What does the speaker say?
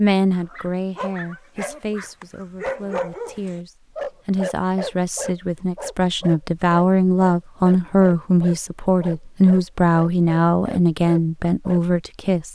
The man had gray hair, his face was overflowed with tears, and his eyes rested with an expression of devouring love on her whom he supported, and whose brow he now and again bent over to kiss.